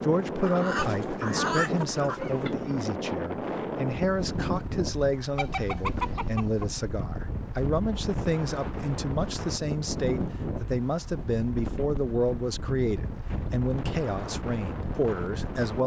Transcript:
George put on a pipe and spread himself over the easy-chair, and Harris cocked his legs on the table and lit a cigar. I rummaged the things up into much the same state that they must have been before the world was created, and when chaos reigned. Porters, as well